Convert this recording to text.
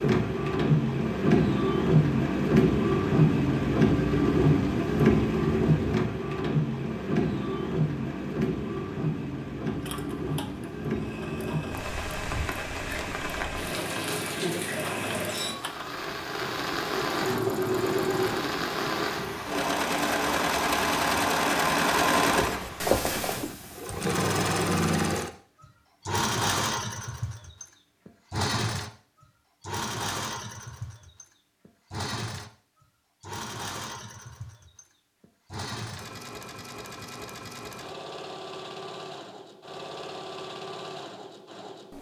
(no speech)